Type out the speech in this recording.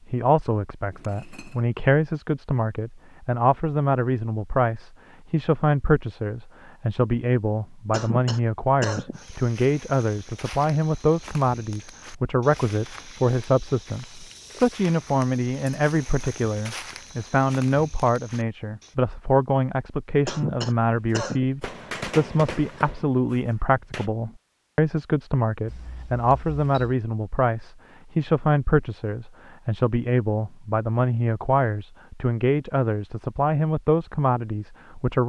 He also expects that, when he carries his goods to market and offers them at a reasonable price, he shall find purchasers, and shall be able, by the money he acquires, to engage others to supply him with those commodities which are requisite for his subsistence. Such uniformity in every particular is found in no part of nature, but if the foregoing explication of the matter be received, this must be absolutely impracticable. He carries his goods to market, and offers them at a reasonable price, he shall find purchasers, and shall be able, by the money he acquires, to engage others to supply him with those commodities which are